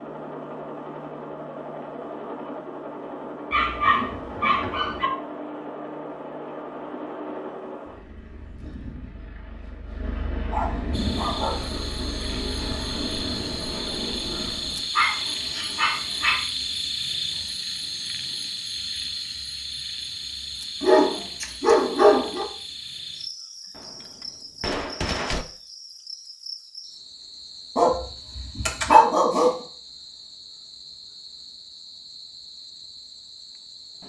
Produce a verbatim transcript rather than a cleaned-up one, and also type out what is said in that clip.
(no speech)